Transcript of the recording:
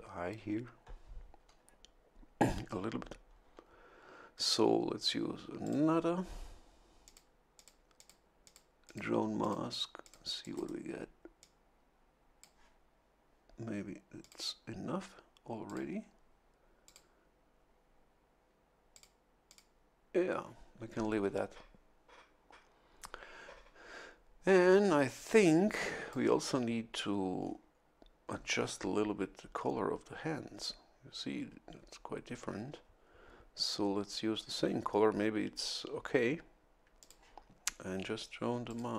high here a little bit. So let's use another drone mask, see what we get. Maybe it's enough already. Yeah, we can live with that. And I think we also need to adjust a little bit the color of the hands. You see, it's quite different. So let's use the same color, maybe it's okay. And just drone the mask.